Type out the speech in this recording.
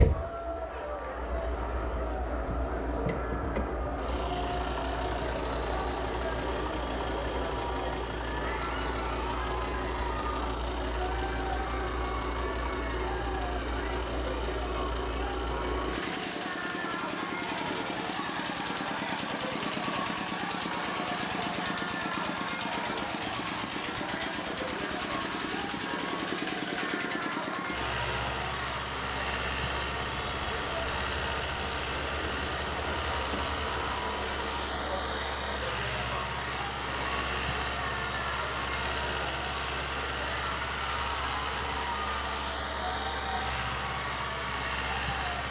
(no speech)